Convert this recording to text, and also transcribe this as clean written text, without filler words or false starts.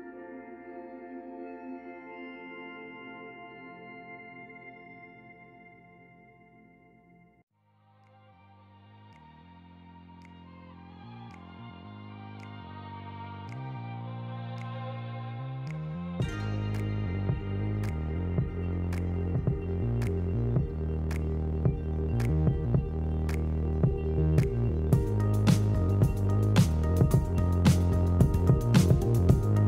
(no speech)